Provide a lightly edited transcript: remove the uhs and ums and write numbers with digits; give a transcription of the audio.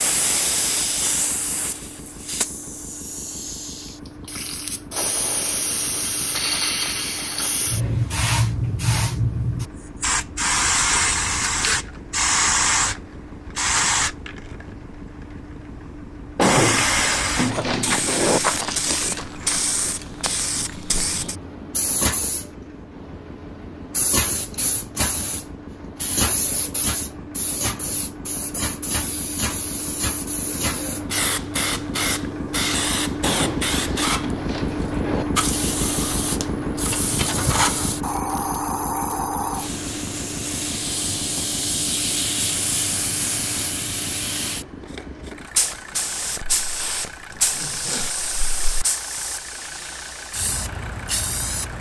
(no speech)